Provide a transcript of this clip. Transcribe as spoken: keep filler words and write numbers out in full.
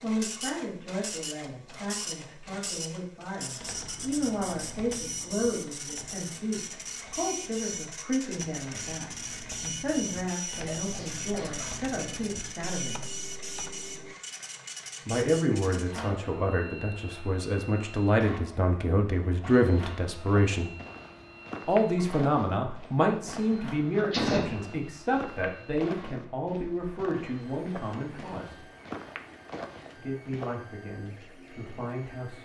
When we cried in joyful way, crackling, sparkling wood fire, even while our faces glowed with intense heat, cold shivers were creeping down our backs, and sudden drafts from an open door set our teeth chattering. By every word that Sancho uttered, the Duchess was as much delighted as Don Quixote was driven to desperation. All these phenomena might seem to be mere exceptions, except that they can all be referred to one common cause. Give me life again, to find how